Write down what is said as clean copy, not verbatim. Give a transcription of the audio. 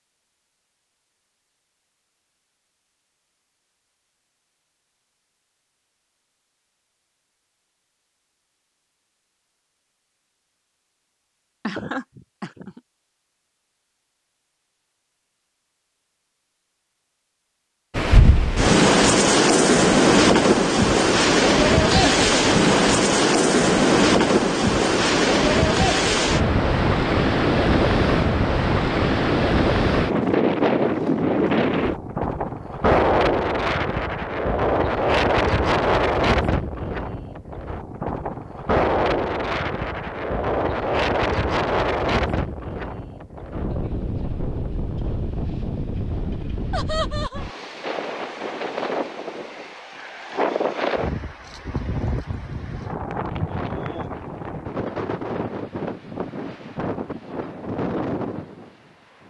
(no speech)